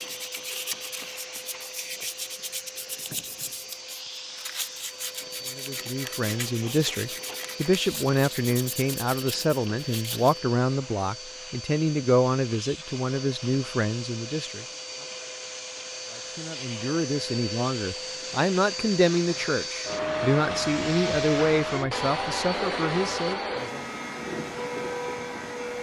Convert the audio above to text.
One of his new friends in the district, the bishop one afternoon came out of the settlement and walked around the block, intending to go on a visit to one of his new friends in the district. I cannot endure this any longer. I am not condemning the church. I do not see any other way for myself to suffer for his sake.